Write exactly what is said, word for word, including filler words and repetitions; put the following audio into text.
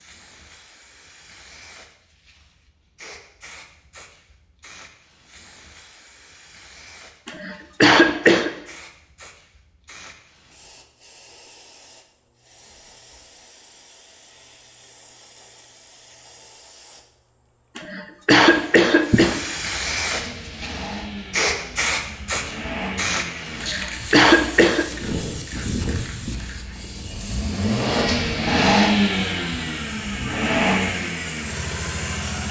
(no speech)